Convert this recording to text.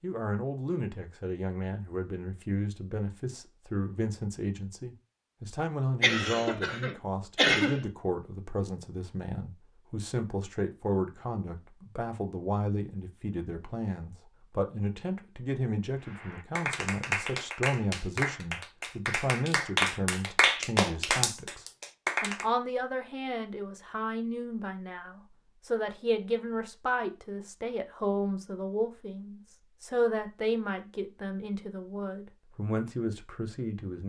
"You are an old lunatic," said a young man who had been refused a benefice through Vincent's agency. As time went on, he resolved at any cost to rid the court of the presence of this man, whose simple, straightforward conduct baffled the wily and defeated their plans. But an attempt to get him ejected from the council met with such stormy opposition that the Prime Minister determined to change his tactics. And on the other hand, it was high noon by now, so that he had given respite to the stay-at-homes of the Wolfings, so that they might get them into the wood, from whence he was to proceed to his